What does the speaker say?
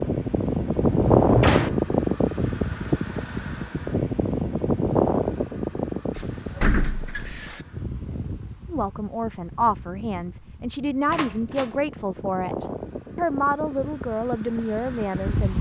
Welcome orphan off her hands, and she did not even feel grateful for it. Her model little girl of demure manners and